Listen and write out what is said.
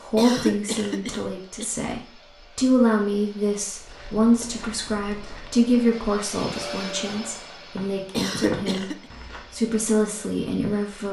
Holding seemed to like to say, "Do allow me this once to prescribe, to give your poor soul this one chance." And Nick answered him superciliously and irreverently.